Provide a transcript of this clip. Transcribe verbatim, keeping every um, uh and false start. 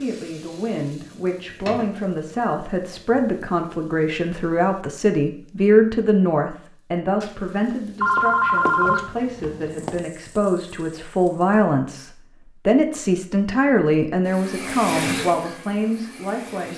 Immediately the wind, which, blowing from the south, had spread the conflagration throughout the city, veered to the north, and thus prevented the destruction of those places that had been exposed to its full violence. Then it ceased entirely, and there was a calm, while the flames likewise